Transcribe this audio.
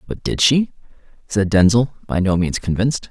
But did she? Said Denzil, by no means convinced.